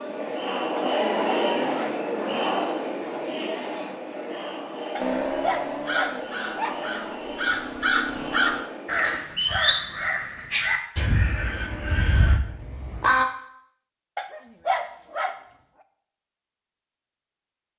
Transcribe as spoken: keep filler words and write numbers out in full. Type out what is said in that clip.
Uh,